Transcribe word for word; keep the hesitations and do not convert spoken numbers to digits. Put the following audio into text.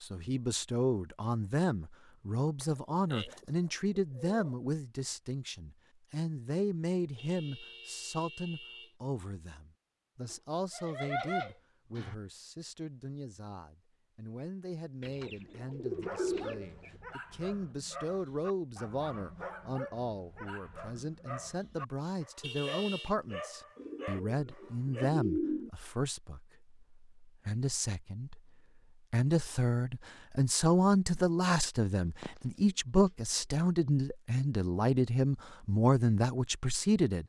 So he bestowed on them robes of honor and entreated them with distinction, and they made him sultan over them. Thus also they did with her sister Dunyazad. And when they had made an end of the display, the king bestowed robes of honor on all who were present and sent the brides to their own apartments. He read in them a first book, and a second, and a third, and so on to the last of them, and each book astounded and delighted him more than that which preceded it.